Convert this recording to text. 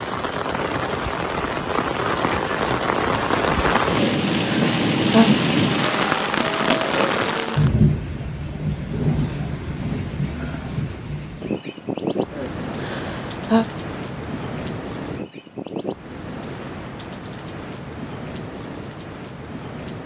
(no speech)